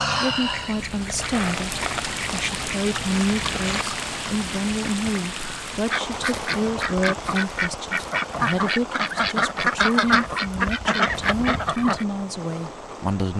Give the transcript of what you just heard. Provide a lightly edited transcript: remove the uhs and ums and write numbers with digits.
I didn't quite understand it, as she carried her new clothes in a bundle in her lap, but she took Bill's word unquestioned. The head of it was just protruding from a ledge a tunnel 20 miles away. One doesn't